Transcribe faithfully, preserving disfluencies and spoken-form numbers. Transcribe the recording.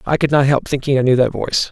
I could not help thinking I knew that voice.